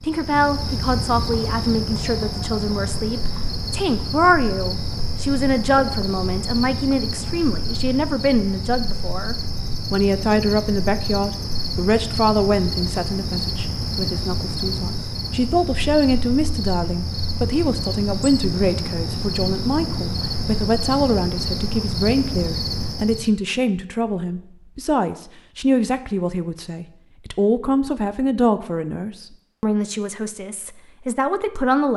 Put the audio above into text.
"Tinkerbell," he called softly after making sure that the children were asleep. "Tink, where are you?" She was in a jug for the moment, and liking it extremely. She had never been in a jug before. When he had tied her up in the backyard, the wretched father went and sat in the passage, with his knuckles to his eyes. She thought of showing it to Mr. Darling, but he was totting up winter greatcoats for John and Michael, with a wet towel around his head to keep his brain clear, and it seemed a shame to trouble him. Besides, she knew exactly what he would say. It all comes of having a dog for a nurse. That she was hostess. Is that what they put on the